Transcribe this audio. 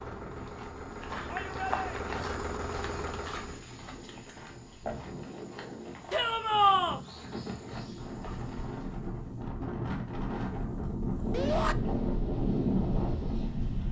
Are you ready? Kill them all! What?